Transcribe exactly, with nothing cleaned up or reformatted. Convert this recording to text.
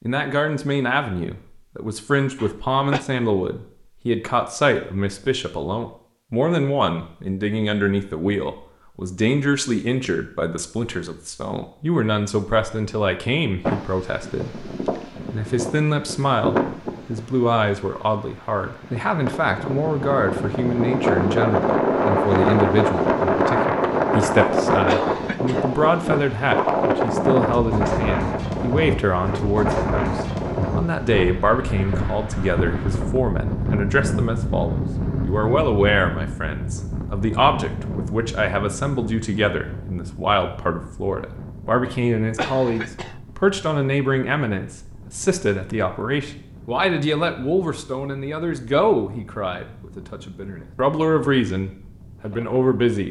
In that garden's main avenue, that was fringed with palm and sandalwood, he had caught sight of Miss Bishop alone. More than one, in digging underneath the wheel, was dangerously injured by the splinters of the stone. "You were none so pressed until I came," he protested. And if his thin lips smiled, his blue eyes were oddly hard. They have in fact more regard for human nature in general than for the individual in particular. He stepped aside, and with the broad feathered hat which he still held in his hand, he waved her on towards the house. On that day, Barbicane called together his foremen and addressed them as follows. "You are well aware, my friends, of the object with which I have assembled you together in this wild part of Florida." Barbicane and his colleagues, perched on a neighboring eminence, assisted at the operation. "Why did you let Wolverstone and the others go?" he cried, with a touch of bitterness. The troubler of reason had been overbusy